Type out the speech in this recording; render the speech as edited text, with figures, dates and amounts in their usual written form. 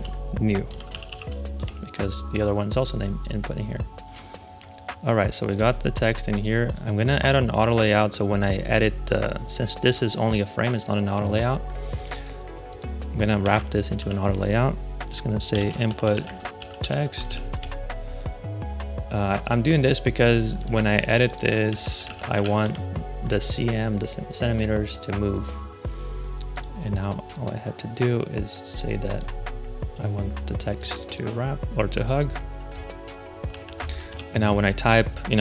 new, because the other one is also named input in here. All right, so we got the text in here. I'm gonna add an auto layout, so when I edit since this is only a frame, it's not an auto layout, I'm gonna wrap this into an auto layout. Just gonna say input text. I'm doing this because when I edit this, I want the cm, the centimeters, to move. And now all I have to do is say that I want the text to wrap or to hug. And now when I type,